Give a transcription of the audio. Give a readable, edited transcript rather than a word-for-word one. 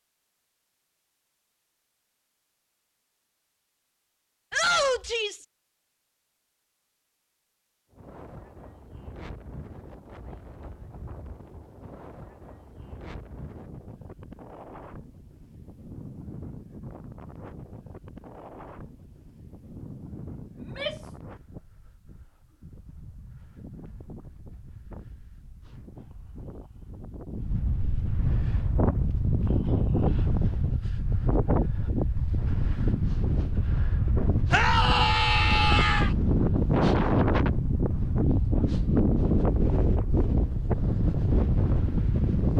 Oh, jeez! Miss!